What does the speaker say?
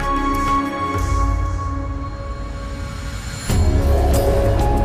(no speech)